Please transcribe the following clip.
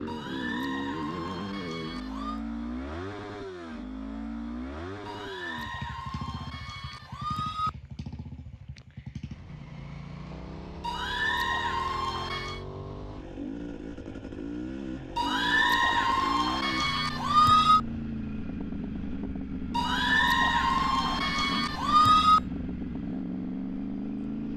(no speech)